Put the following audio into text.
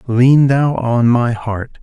Lean thou on my heart,